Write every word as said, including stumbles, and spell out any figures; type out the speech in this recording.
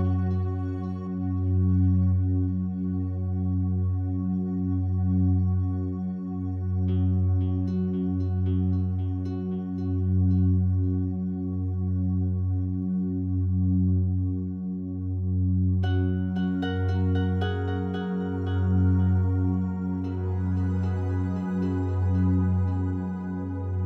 (no speech)